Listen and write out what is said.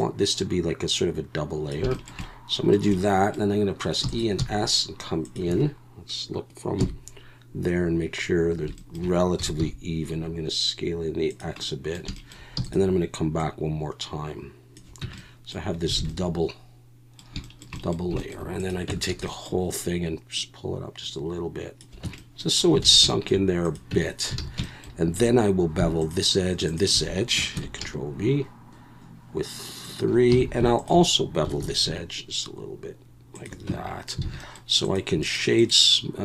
want this to be like a sort of a double layer. So I'm going to do that, and then I'm going to press E and S and come in. Let's look from there and make sure they're relatively even. I'm going to scale in the X a bit, and then I'm going to come back one more time. So I have this double layer, and then I can take the whole thing and just pull it up just a little bit, just so it's sunk in there a bit. And then I will bevel this edge and this edge, Control V, with 3, and I'll also bevel this edge just a little bit like that, so I can shade